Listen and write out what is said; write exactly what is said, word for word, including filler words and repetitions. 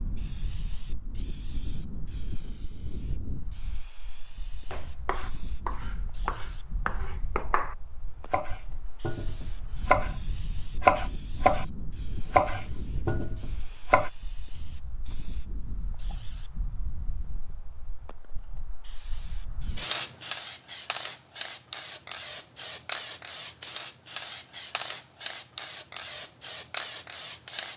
(no speech)